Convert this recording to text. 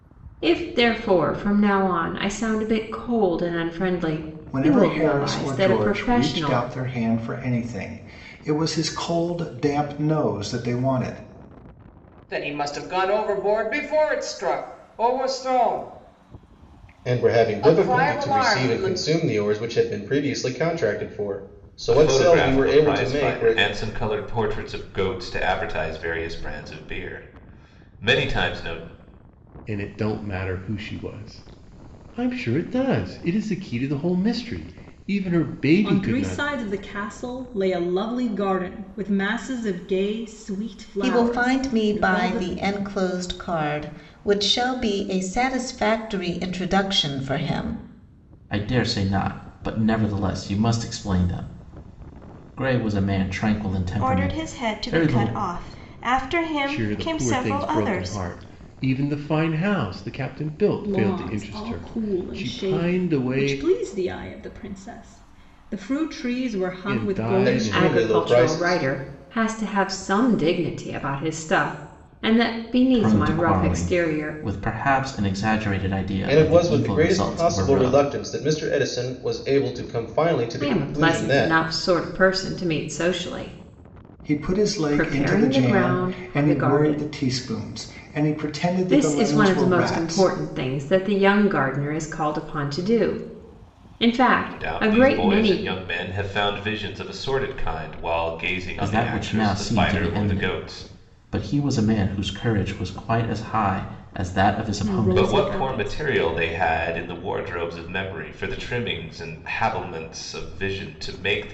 If, therefore, from now on I sound a bit cold and unfriendly, whenever Harris or George reached out their hand for anything, it was his cold, damp nose that they wanted. Then he must have gone overboard before it struck, or was thrown. And were having difficulty to receive and consume the ores which had been previously contracted for. So what sales we were able to make were... and some colored portraits of goats to advertise various brands of beer. Many times noted. And it don't matter who she was. I'm sure it does. It is the key to the whole mystery. Even her baby could not... On 3 sides of the castle lay a lovely garden with masses of gay, sweet flowers. He will find me by the enclosed card, which shall be a satisfactory introduction for him. I dare say not, but nevertheless you must explain them. Gray was a man tranquil in temperament. Ordered his head to be cut off. After him came several others. Even the fine house the captain built failed to interest her. Cool she pined away, which pleased the eye of the princess. The fruit trees were hung with gold. An agricultural writer has to have some dignity about his stuff, and that beneath my rough exterior, with perhaps an exaggerated idea. And it was with the greatest possible reluctance that Mr. Edison was able to come finally to the conclusion that I am a pleasant enough sort of person to meet socially. He put his leg into the jam, and he worried the teaspoons, and he pretended that this is one of the most important things that the young gardener is called upon to do. In fact, a great many young men have found visions of a sordid kind while gazing on the actress, the spider, or the goats. But he was a man whose courage was quite as high as that of his opponent. But what poor material they had in the wardrobes of memory for the trimmings and habiliments of vision to make